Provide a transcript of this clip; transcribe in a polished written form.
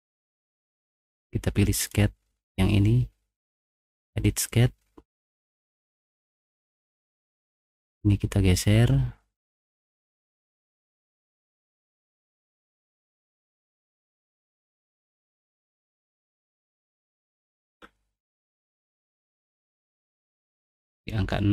Kita pilih sketch yang ini, edit sketch. Ini kita geser. Di angka 6.